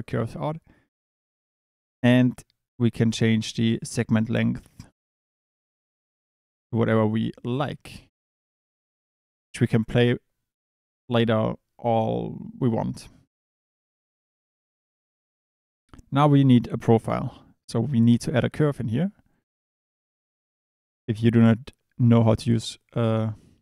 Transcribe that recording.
curves out. And we can change the segment length to whatever we like, which we can play later all we want. Now we need a profile. So we need to add a curve in here. If you do not know how to use